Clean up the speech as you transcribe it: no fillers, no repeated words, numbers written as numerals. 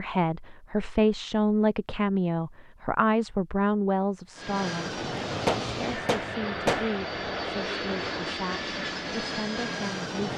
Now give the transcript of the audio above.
head, her face shone like a cameo. Her eyes were brown wells of starlight. She scarcely seemed to breathe, so still she sat, her slender hands loose